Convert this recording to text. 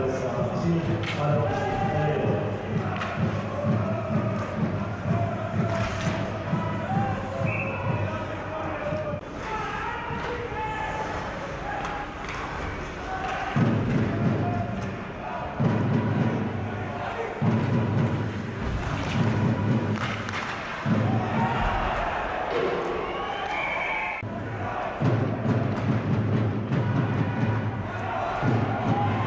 (no speech)